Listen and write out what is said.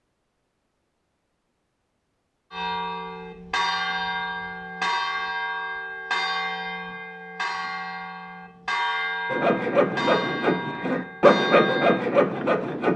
(no speech)